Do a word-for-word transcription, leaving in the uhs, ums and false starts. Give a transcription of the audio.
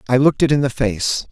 I looked it in the face.